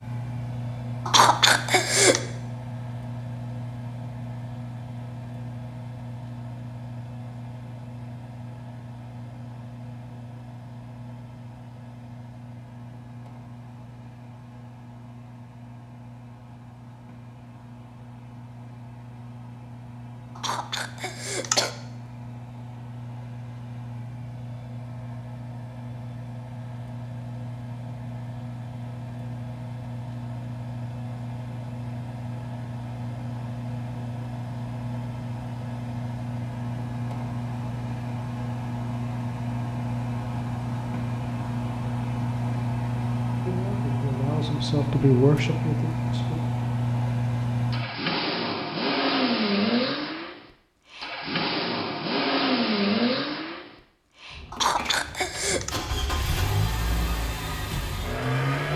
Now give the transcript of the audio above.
Allows himself to be worshipped with it.